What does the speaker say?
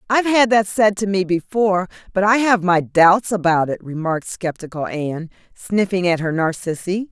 "I've had that said to me before, but I have my doubts about it," remarked skeptical Anne, sniffing at her narcissi.